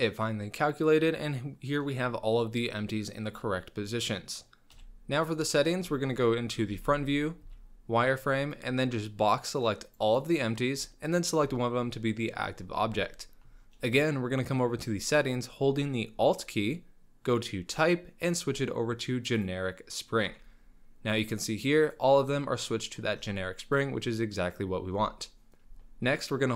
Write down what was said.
It finally calculated, and here we have all of the empties in the correct positions. Now for the settings, we're going to go into the front view, wireframe, and then just box select all of the empties, and then select one of them to be the active object. Again, we're going to come over to the settings, holding the Alt key, go to type, and switch it over to generic spring. Now you can see here, all of them are switched to that generic spring, which is exactly what we want. Next, we're going to